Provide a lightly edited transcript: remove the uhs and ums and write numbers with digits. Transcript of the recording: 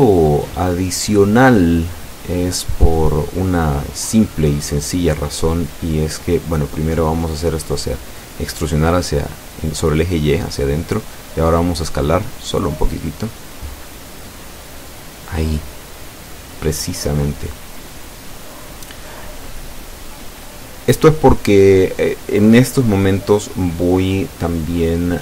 adicional es por una simple y sencilla razón, y es que, bueno, primero vamos a hacer esto extrusionar sobre el eje Y hacia adentro, y ahora vamos a escalar solo un poquitito, ahí, precisamente. Esto es porque en estos momentos voy también